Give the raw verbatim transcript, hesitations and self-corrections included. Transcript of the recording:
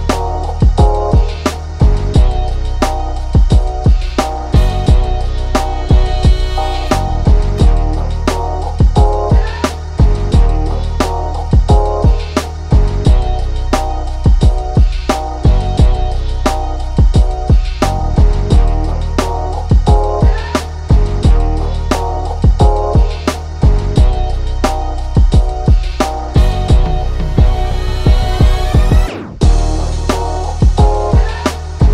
(no speech)